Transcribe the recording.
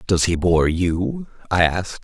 "Does he bore you?" I asked.